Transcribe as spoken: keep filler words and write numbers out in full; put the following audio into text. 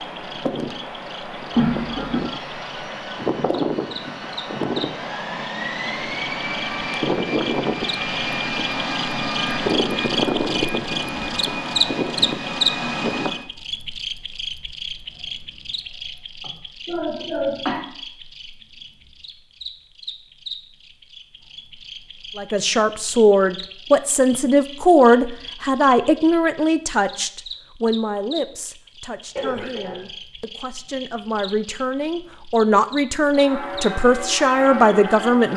Like a sharp sword, what sensitive chord had I ignorantly touched when my lips touched her hand? The question of my returning or not returning to Perthshire by the government